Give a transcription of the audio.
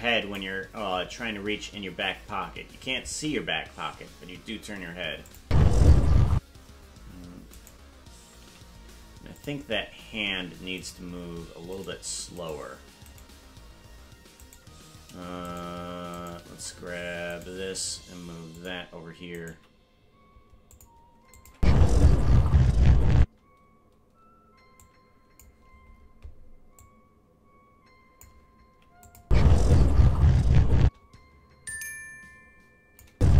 head when you're trying to reach in your back pocket. You can't see your back pocket, but you do turn your head. I think that hand needs to move a little bit slower. Let's grab this and move that over here.